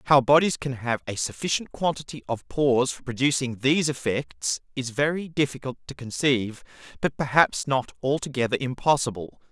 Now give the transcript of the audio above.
How bodies can have a sufficient quantity of pores for producing these effects is very difficult to conceive, but perhaps not altogether impossible.